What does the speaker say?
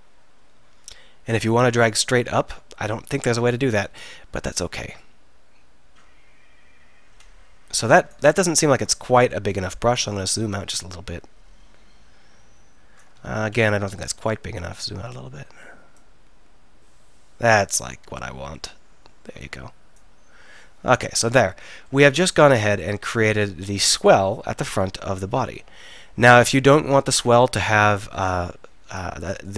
And if you want to drag straight up, I don't think there's a way to do that, but that's okay. So that doesn't seem like it's quite a big enough brush, so I'm going to zoom out just a little bit. Again, I don't think that's quite big enough. Zoom out a little bit. That's like what I want. There you go. Okay, so there. We have just gone ahead and created the swell at the front of the body. Now, if you don't want the swell to have